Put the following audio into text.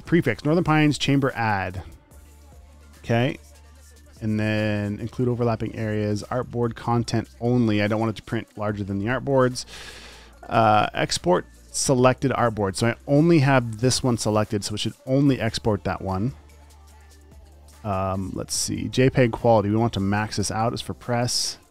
Prefix, Northern Pines chamber add. Okay. And then include overlapping areas, artboard content only. I don't want it to print larger than the artboards. Export selected artboard. So I only have this one selected, so it should only export that one. Let's see, JPEG quality. We want to max this out as for press.